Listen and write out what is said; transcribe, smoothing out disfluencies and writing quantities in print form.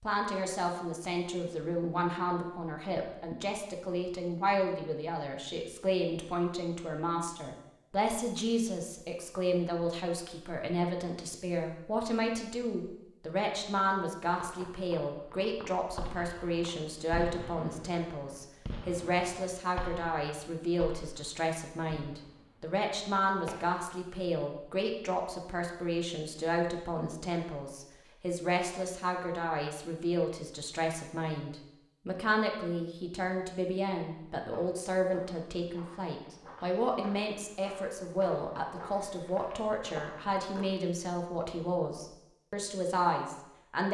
planting herself in the centre of the room, one hand upon her hip, and gesticulating wildly with the other, she exclaimed, pointing to her master. "Blessed Jesus!" exclaimed the old housekeeper in evident despair. "What am I to do?" The wretched man was ghastly pale. Great drops of perspiration stood out upon his temples. His restless, haggard eyes revealed his distress of mind. The wretched man was ghastly pale. Great drops of perspiration stood out upon his temples. His restless, haggard eyes revealed his distress of mind. Mechanically, he turned to Bibiaine, but the old servant had taken flight. By what immense efforts of will, at the cost of what torture, had he made himself what he was? First to his eyes, and